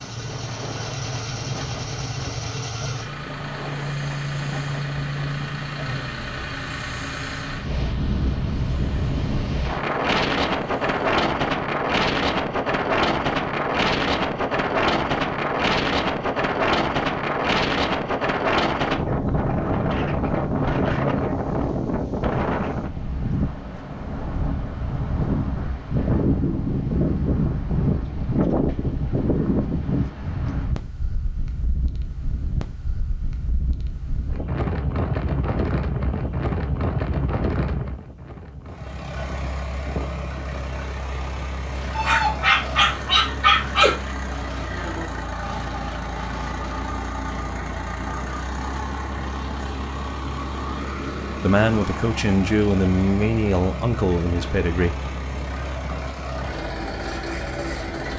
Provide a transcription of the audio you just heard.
The man with the Cochin Jew and the menial uncle in his pedigree.